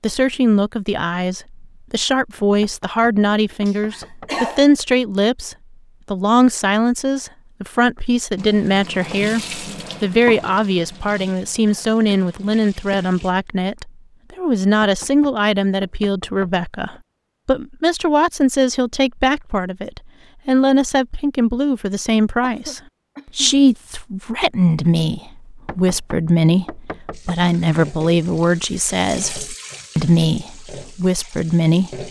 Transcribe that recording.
The searching look of the eyes, the sharp voice, the hard, knotty fingers, the thin, straight lips, the long silences, the front piece that didn't match her hair, the very obvious parting that seemed sewn in with linen thread on black net. There was not a single item that appealed to Rebecca. "But Mr. Watson says he'll take back part of it, and let us have pink and blue for the same price." "She threatened me," whispered Minnie, "but I never believe a word she says." "Me," whispered Minnie,